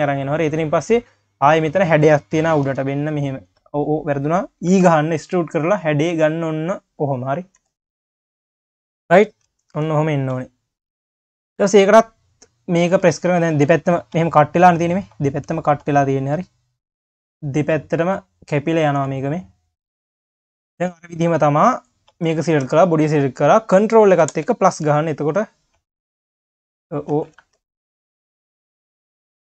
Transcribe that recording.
අරන් එනවා. එතනින් පස්සේ ආයෙ මෙතන හැඩයක් තියෙනවා උඩට වෙන්න මෙහෙම. ඔව් වැරදුනා. ඊ ගහන්න එක්ස්ට්‍රූඩ් කරලා හැඩේ ගන්න ඔන්න කොහොම හරි. රයිට්. ඔන්න ඔහොම එන්න ඕනේ. ඊට පස්සේ ඒකටත් මේක ප්‍රෙස් කරගෙන දැන් දෙපැත්තම මෙහෙම කට් වෙලා තියෙන්නේ මේ. දෙපැත්තම කට් වෙලා තියෙන්නේ හරි. දෙපැත්තටම කැපිලා යනවා මේක මේ. දැන් අර විදිහම තමයි මේක සිලෙක්ට් කරලා බොඩි සිලෙක්ට් කරලා කන්ට්‍රෝල් එකත් එක්ක ප්ලස් ගහන්න. එතකොට